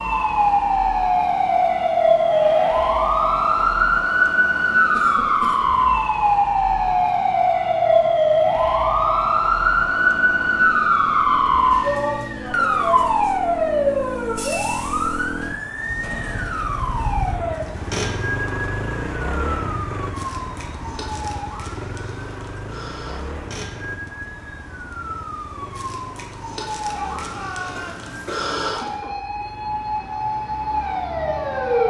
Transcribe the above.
(no speech)